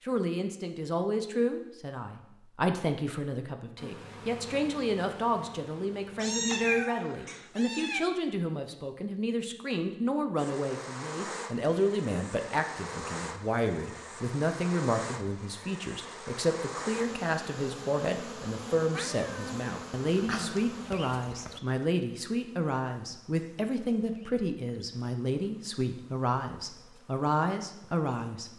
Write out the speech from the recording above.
"Surely instinct is always true," said I. "I'd thank you for another cup of tea. Yet, strangely enough, dogs generally make friends with me very readily, and the few children to whom I've spoken have neither screamed nor run away from me." An elderly man, but active-looking, wiry, with nothing remarkable in his features, except the clear cast of his forehead and the firm set of his mouth. "My lady sweet arrives, my lady sweet arrives, with everything that pretty is, my lady sweet arrives. Arise, arise."